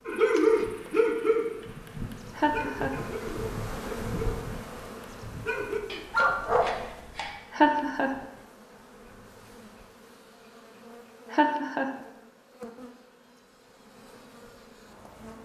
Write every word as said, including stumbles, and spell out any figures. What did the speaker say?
Ha ha ha.